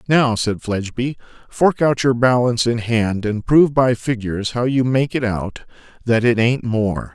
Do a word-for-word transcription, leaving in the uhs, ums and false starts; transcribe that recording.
"Now," said Fledgeby, "fork out your balance in hand and prove by figures how you make it out that it ain't more."